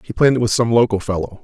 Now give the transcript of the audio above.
He planned it with some local fellow.